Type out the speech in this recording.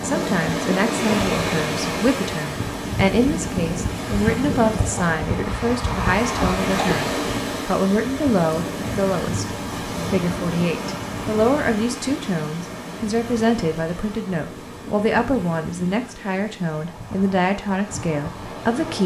Sometimes an accidental occurs with the term, and in this case, when written above the sign, it refers to the highest tone of the term, but when written below, the lowest. Figure 48. The lower of these two tones is represented by the printed note, while the upper one is the next higher tone in the diatonic scale of the key